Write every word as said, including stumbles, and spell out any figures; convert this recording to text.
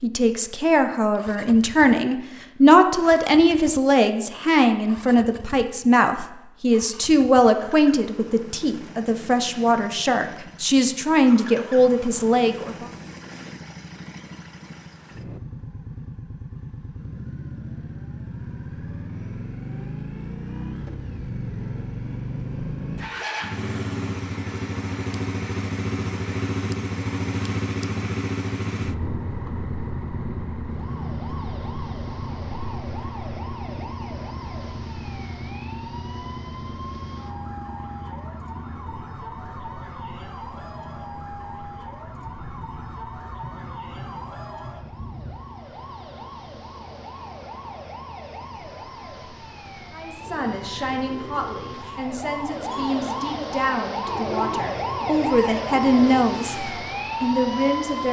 He takes care, however, in turning, not to let any of his legs hang in front of the pike's mouth. He is too well acquainted with the teeth of the freshwater shark. She is trying to get hold of his leg or body. The sun is shining hotly and sends its beams deep down into the water, over the head and nose, and the rims of their